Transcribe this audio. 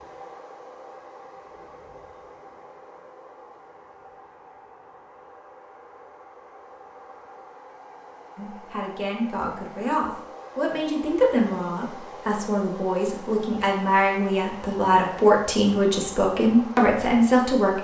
Again got a good way off. "What made you think of them, Rob?" asked one of the boys, looking admiringly at the lad of 14 who had just spoken. Robert set himself to work